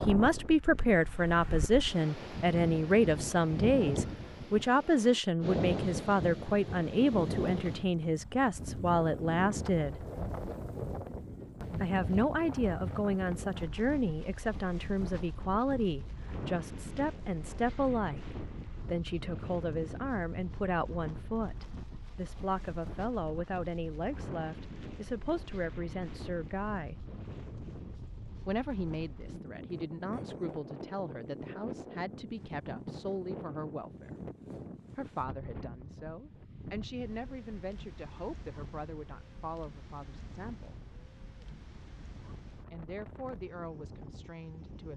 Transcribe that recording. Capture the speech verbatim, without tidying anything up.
he must be prepared for an opposition at any rate of some days, which opposition would make his father quite unable to entertain his guests while it lasted. I have no idea of going on such a journey except on terms of equality, just step and step alike. Then she took hold of his arm and put out one foot. This block of a fellow without any legs left is supposed to represent Sir Guy. Whenever he made this threat, he did not scruple to tell her that the house had to be kept up solely for her welfare. Her father had done so, and she had never even ventured to hope that her brother would not follow her father's example. And therefore the Earl was constrained to